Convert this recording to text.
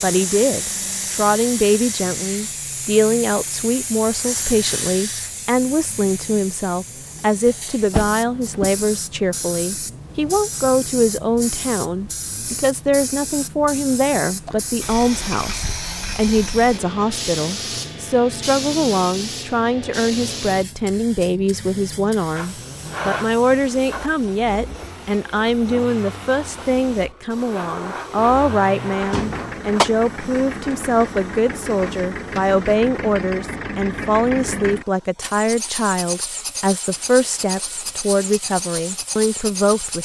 But he did, trotting Baby gently, dealing out sweet morsels patiently, and whistling to himself as if to beguile his labors cheerfully. He won't go to his own town, because there is nothing for him there but the almshouse, and he dreads a hospital, so struggles along, trying to earn his bread tending babies with his one arm. But my orders ain't come yet, and I'm doing the first thing that come along. All right, ma'am. And Joe proved himself a good soldier by obeying orders and falling asleep like a tired child as the first step toward recovery, feeling provoked with